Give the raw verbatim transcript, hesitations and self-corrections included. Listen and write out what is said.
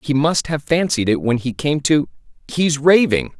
He must have fancied it when he came to. He's raving.